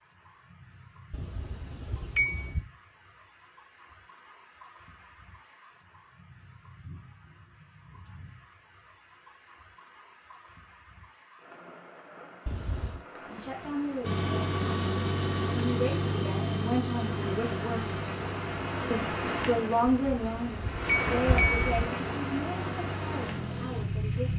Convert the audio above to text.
I shut down the radio. When you raced again and went on to the wicked work, the longer and longer day after day, it became more and more tiring and tired, but it did